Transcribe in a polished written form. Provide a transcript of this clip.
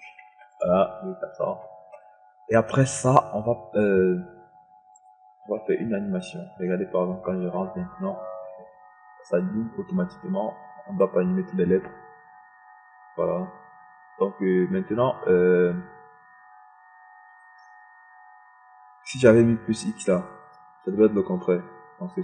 Voilà, d'accord. Et après ça, on va faire une animation. Regardez par exemple quand je rentre maintenant, ça double automatiquement. On ne doit pas animer toutes les lettres. Voilà. Donc maintenant, si j'avais mis plus X là, ça devait être le contraire. Donc